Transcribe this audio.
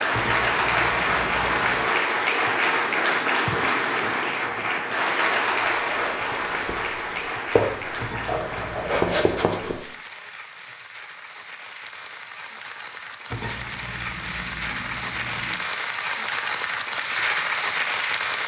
(no speech)